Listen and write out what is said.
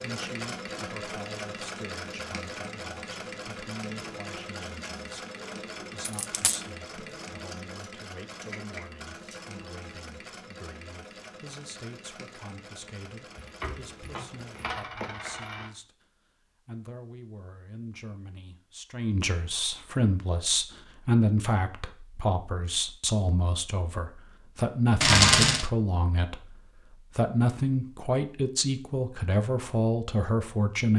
Vinci Avocado Stage on Fetlight, Peppermint Flash Managers, is not to sleep, but only to wait till the morning, and waiting, breathe. His estates were confiscated, his personal property seized, and there we were in Germany, strangers, friendless, and in fact, paupers. It's almost over, that nothing could prolong it, that nothing quite its equal could ever fall to her fortune